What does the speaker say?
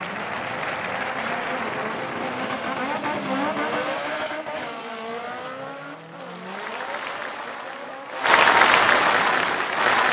(no speech)